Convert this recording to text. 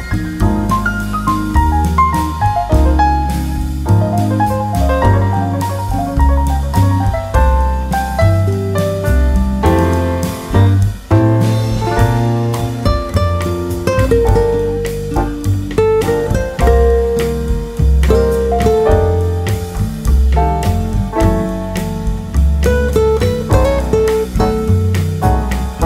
(no speech)